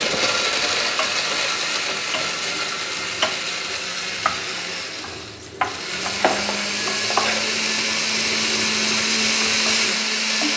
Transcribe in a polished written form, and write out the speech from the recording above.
(no speech)